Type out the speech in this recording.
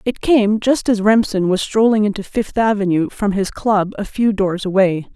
It came just as Remsen was strolling into Fifth Avenue from his club a few doors away.